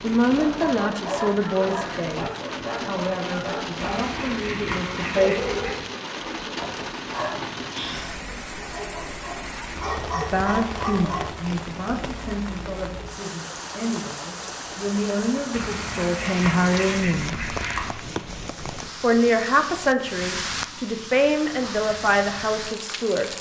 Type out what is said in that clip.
The moment the latter saw the boy's face, however, he got up immediately to face bad fever, and was about to send his brother to prison anyway, when the owner of the bookstore came hurrying in. For near half a century, to defame and vilify the House of Stuart